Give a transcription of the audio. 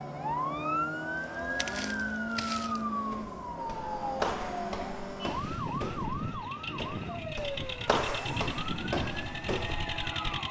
(no speech)